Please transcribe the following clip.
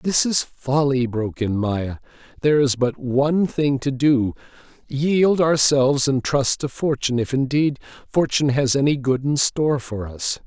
"This is folly," broke in Maya. "There is but one thing to do. Yield ourselves and trust to fortune, if indeed fortune has any good in store for us."